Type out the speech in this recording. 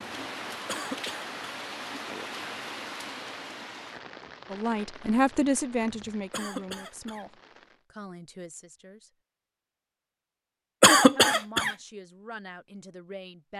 light, and half the disadvantage of making a room look small. Calling to his sisters. Tell Mama she has run out into the rain.